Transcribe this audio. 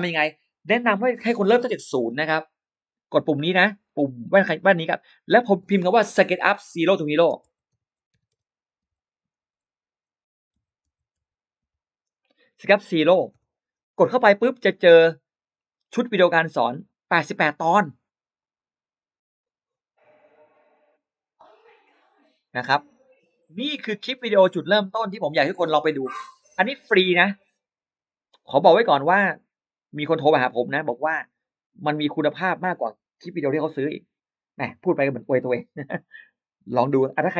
ยังไงแนะนำให้คนเริ่มตั้งแต่0นะครับกดปุ่มนี้นะปุ่มแว่นนี้ครับแล้วผมพิมพ์คำว่า SketchUp Zero to Hero SketchUp Zero กดเข้าไปปุ๊บจะเจอชุดวิดีโอการสอน88ตอนนะครับนี่คือคลิปวิดีโอจุดเริ่มต้นที่ผมอยากให้ทุกคนลองไปดูอันนี้ฟรีนะขอบอกไว้ก่อนว่ามีคนโทรมาหาผมนะบอกว่ามันมีคุณภาพมากกว่าคลิปวิดีโอที่เขาซื้ออีกแหมพูดไปก็เหมือนอวยตัวเองลองดูถ้าใคร